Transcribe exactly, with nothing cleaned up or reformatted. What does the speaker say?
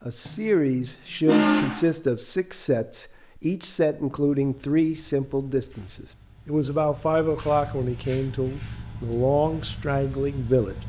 A series should consist of six sets, each set including three simple distances. It was about five o'clock when he came to the long, straggling village.